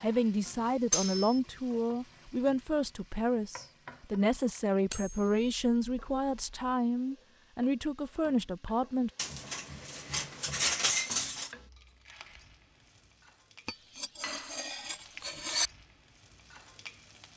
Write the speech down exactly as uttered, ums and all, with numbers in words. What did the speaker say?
Having decided on a long tour, we went first to Paris; the necessary preparations required time, and we took a furnished apartment.